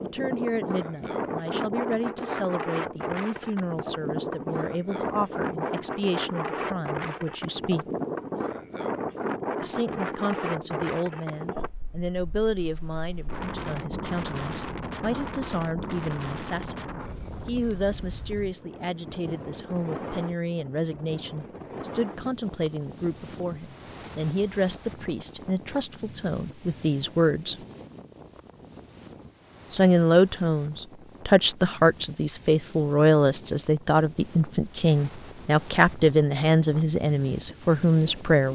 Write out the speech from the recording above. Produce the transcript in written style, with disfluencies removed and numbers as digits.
Return here at midnight, and I shall be ready to celebrate the only funeral service that we are able to offer in expiation of the crime of which you speak. The saintly confidence of the old man, and the nobility of mind imprinted on his countenance, might have disarmed even an assassin. He who thus mysteriously agitated this home of penury and resignation stood contemplating the group before him. Then he addressed the priest in a trustful tone with these words, sung in low tones, touched the hearts of these faithful royalists as they thought of the infant king, now captive in the hands of his enemies, for whom this prayer